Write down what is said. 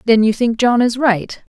Then you think John is right?